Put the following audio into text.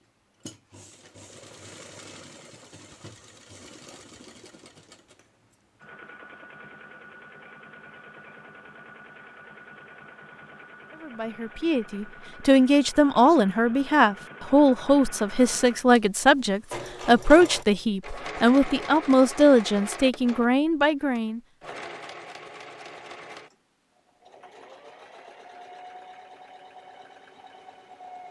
By her piety, to engage them all in her behalf. Whole hosts of his six-legged subjects approached the heap, and with the utmost diligence, taking grain by grain,